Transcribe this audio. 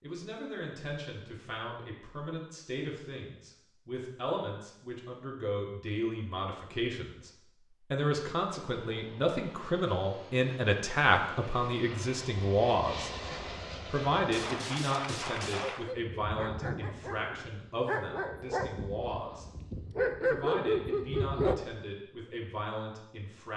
It was never their intention to found a permanent state of things, with elements which undergo daily modifications, and there is consequently nothing criminal in an attack upon the existing laws, provided it be not attended with a violent infraction of them, existing laws, provided it be not attended with a violent infraction